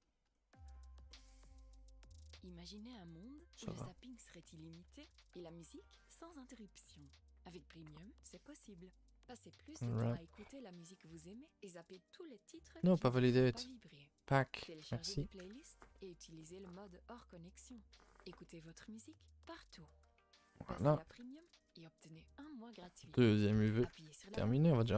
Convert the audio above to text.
Imaginez un monde où le zapping serait illimité et la musique sans interruption. Avec Premium, c'est possible. Passez plus de temps à écouter la musique que vous aimez et zapper tous les titres qui ne pas vibrer. Pack, téléchargez des playlists et utilisez le mode hors connexion. Écoutez votre musique partout. Passez la Premium et obtenez un mois gratuit. Deuxième UV terminé, on va dire.